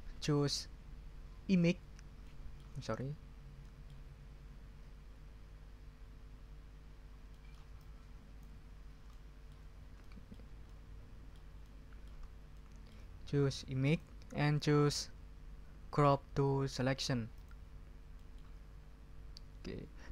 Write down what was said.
choose image, sorry, choose image and choose crop to selection. Okay,